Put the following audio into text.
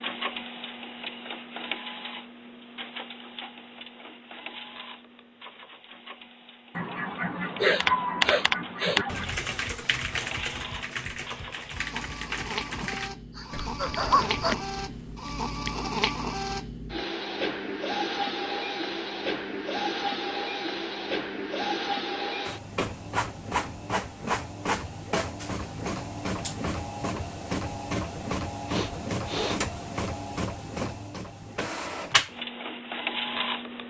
(no speech)